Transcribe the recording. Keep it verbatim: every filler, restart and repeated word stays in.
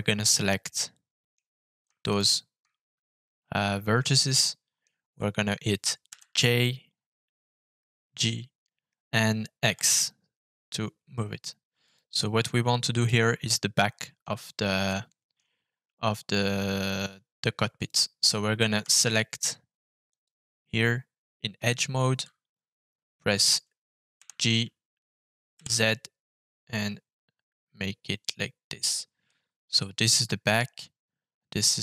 going to select those uh, vertices. We're going to hit J, G, and X to move it. So what we want to do here is the back of the of the the cockpit. So we're going to select here in edge mode, press G, Z, and make it like this. So this is the back, this is